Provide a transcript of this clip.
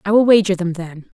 I will wager them then.